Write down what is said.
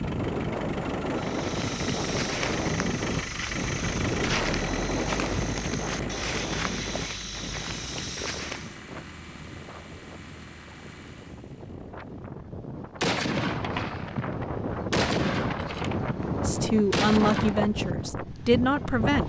These two unlucky ventures did not prevent